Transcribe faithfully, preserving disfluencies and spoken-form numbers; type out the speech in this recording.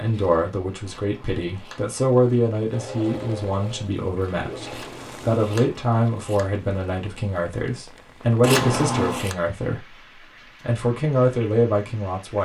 endure the which was great pity, that so worthy a knight as he was one should be overmatched. That of late time afore had been a knight of King Arthur's, and wedded the sister of King Arthur. And for King Arthur lay by King Lot's wife.